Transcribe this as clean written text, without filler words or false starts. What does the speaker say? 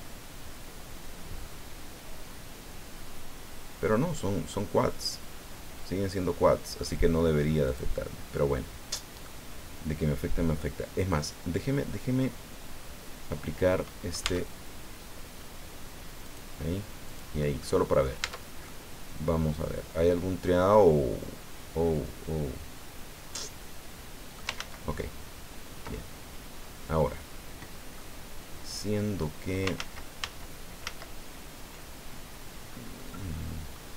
Pero no, son quads. Siguen siendo quads, así que no debería de afectarme. Pero bueno, de que me afecta, me afecta. Es más, déjeme aplicar ahí y ahí, solo para ver. Vamos a ver, ¿hay algún triado? Ok, bien. Ahora, siendo que